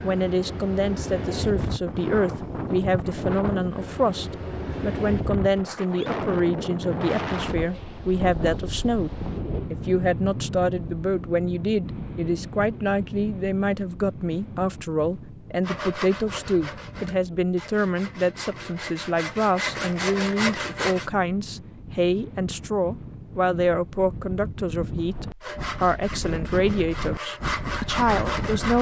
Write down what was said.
When it is condensed at the surface of the Earth, we have the phenomenon of frost, but when condensed in the upper regions of the atmosphere, we have that of snow. If you had not started the boat when you did, it is quite likely they might have got me, after all, and the potatoes too. It has been determined that substances like grass and green leaves of all kinds, hay and straw, while they are poor conductors of heat, are excellent radiators. Child, there's no